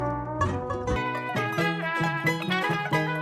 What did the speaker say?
(no speech)